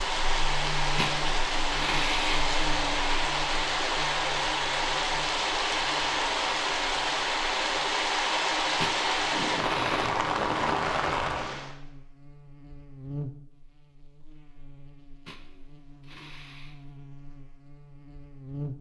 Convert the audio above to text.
(no speech)